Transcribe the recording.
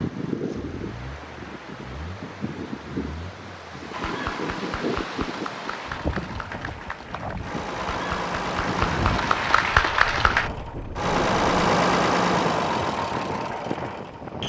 (no speech)